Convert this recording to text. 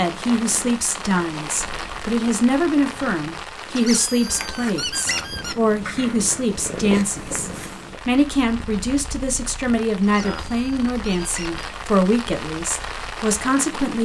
He who sleeps dines, but it has never been affirmed he who sleeps plays, or he who sleeps dances. Manicamp, reduced to this extremity of neither playing nor dancing, for a week at least, was consequently